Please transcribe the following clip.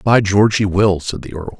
"By George, he will," said the Earl.